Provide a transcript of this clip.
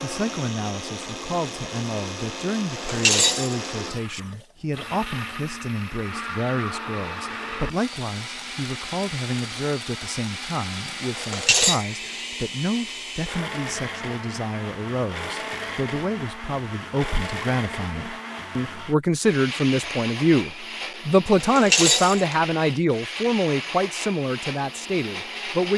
The psychoanalysis recalled to M.O. that during the period of early flirtation, he had often kissed and embraced various girls, but likewise, he recalled having observed at the same time, with some surprise, that no definitely sexual desire arose, though the way was probably open to gratifying it. Were considered from this point of view. The Platonic was found to have an ideal formally quite similar to that stated, but which